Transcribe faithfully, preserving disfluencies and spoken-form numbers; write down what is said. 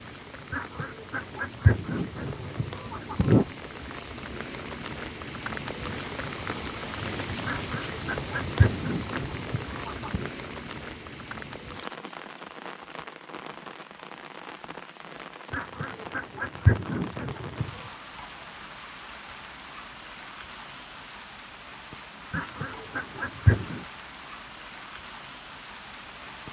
(no speech)